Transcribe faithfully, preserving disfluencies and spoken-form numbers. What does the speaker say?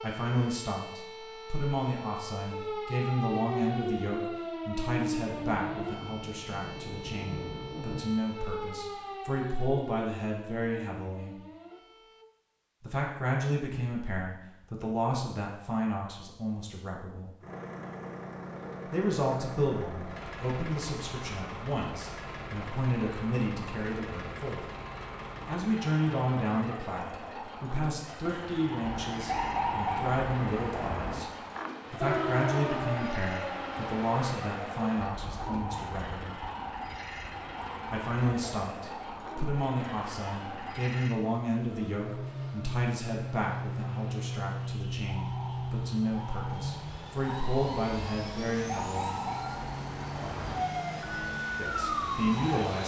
I finally stopped, put him on the offside, gave him the long end of the yoke, and tied his head back with the halter strap to the chain, but to no purpose, for he pulled by the head very heavily. The fact gradually became apparent that the loss of that fine ox was almost irreparable. They resolved to build one, opened the subscription at once, and appointed a committee to carry the work forward. As we journeyed on down the Platte, we passed thrifty ranches and thriving little towns. The fact gradually became apparent that the loss of that fine ox was almost irreparable. I finally stopped, put him on the offside, gave him the long end of the yoke, and tied his head back with the halter strap to the chain, but to no purpose, for he pulled by the head very heavily. This, being utilized